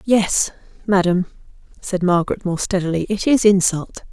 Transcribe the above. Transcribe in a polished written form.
"Yes, madam," said Margaret more steadily, "it is insult.